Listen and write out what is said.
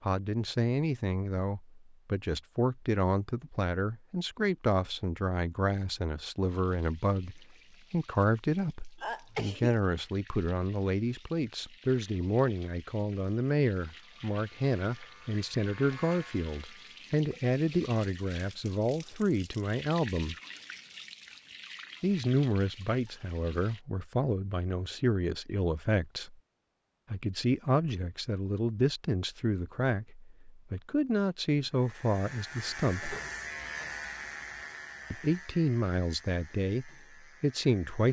Pod didn't say anything, though, but just forked it onto the platter and scraped off some dry grass and a sliver and a bug and carved it up and generously put it on the ladies' plates. Thursday morning, I called on the mayor, Mark Hanna, and Senator Garfield, and added the autographs of all three to my album. These numerous bites, however, were followed by no serious ill effects. I could see objects at a little distance through the crack, but could not see so far as the stump. At 18 miles that day, it seemed twice